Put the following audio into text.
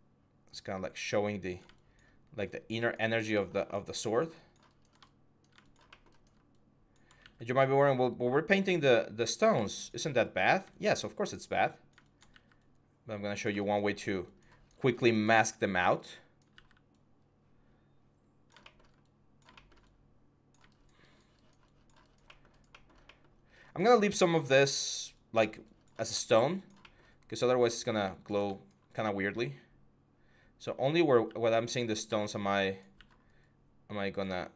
It's kind of like showing the inner energy of the sword. And you might be wondering, well, we're painting the stones. Isn't that bad? Yes, of course it's bad. But I'm going to show you one way to quickly mask them out. I'm going to leave some of this like as a stone, because otherwise it's going to glow kind of weirdly. So only where I'm seeing the stones am I going to